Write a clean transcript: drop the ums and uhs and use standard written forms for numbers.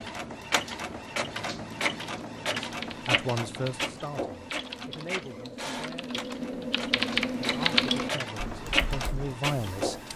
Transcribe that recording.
At one's first starting, it enabled them to bear after the problems of personal violence